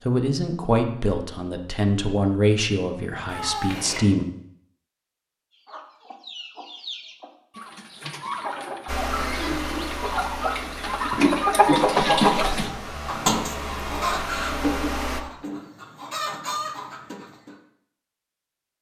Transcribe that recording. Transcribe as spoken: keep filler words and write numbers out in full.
so it isn't quite built on the ten to one ratio of your high-speed steam.